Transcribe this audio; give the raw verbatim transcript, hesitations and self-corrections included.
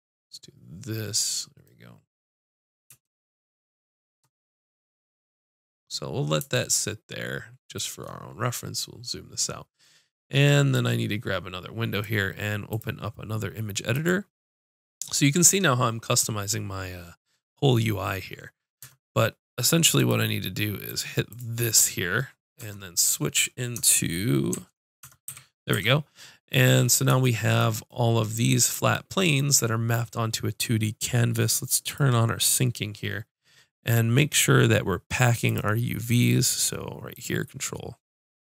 Let's do this. There we go. So we'll let that sit there just for our own reference. We'll zoom this out. And then I need to grab another window here and open up another image editor. So you can see now how I'm customizing my uh, whole U I here. But essentially what I need to do is hit this here and then switch into, there we go. And so now we have all of these flat planes that are mapped onto a two D canvas. Let's turn on our syncing here and make sure that we're packing our U Vs. So right here, control